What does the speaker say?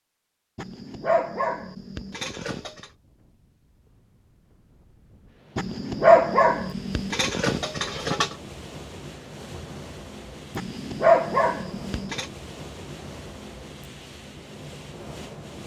(no speech)